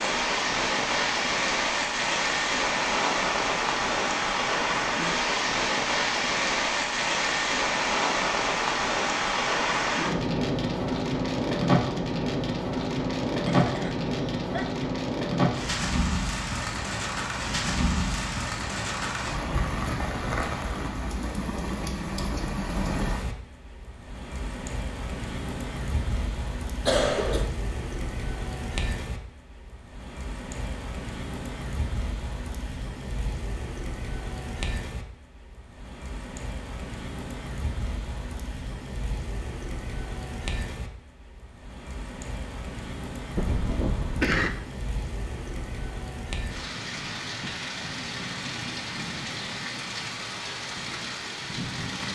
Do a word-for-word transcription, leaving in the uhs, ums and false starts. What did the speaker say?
(no speech)